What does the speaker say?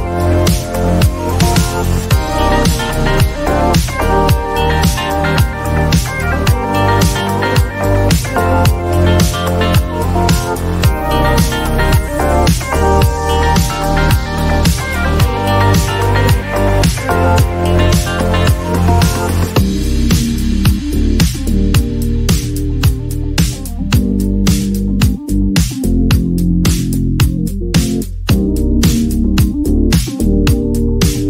(no speech)